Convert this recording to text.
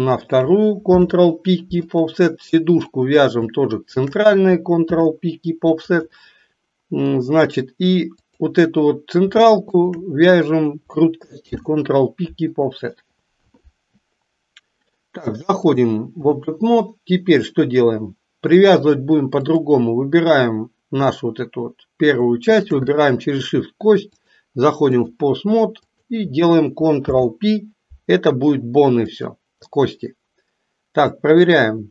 На вторую Ctrl-P Keep Offset. Сидушку вяжем тоже к центральной Ctrl-P Keep Offset. Значит, и вот эту вот централку вяжем к рукоятке Ctrl-P Keep Offset. Так, заходим в Object Mode. Теперь что делаем? Привязывать будем по-другому. Выбираем нашу вот эту вот первую часть. Выбираем через Shift кость. Заходим в Pose Mode. И делаем Ctrl-P. Это будет бон и все. С кости. Так, проверяем.